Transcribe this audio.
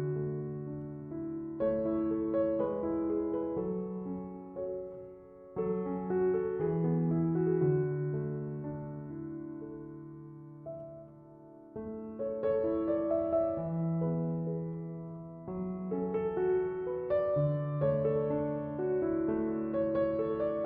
(no speech)